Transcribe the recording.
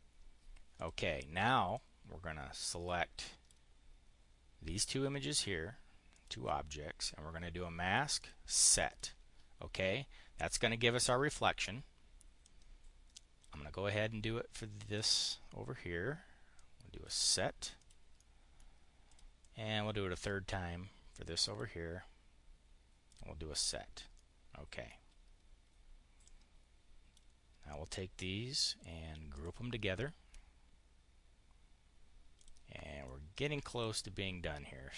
Okay, now we're going to select these two images here, two objects, and we're going to do a mask set. Okay, that's going to give us our reflection. I'm going to go ahead and do it for this over here. We'll do a set, and we'll do it a third time for this over here. We'll do a set. Okay. Now we'll take these and group them together. And we're getting close to being done here.